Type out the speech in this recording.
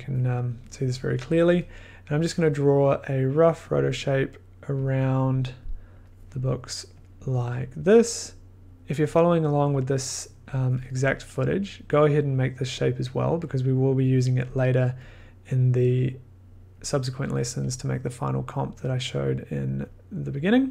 can see this very clearly. And I'm just going to draw a rough rotor shape around the books like this. If you're following along with this exact footage, go ahead and make this shape as well, because we will be using it later in the subsequent lessons to make the final comp that I showed in the beginning.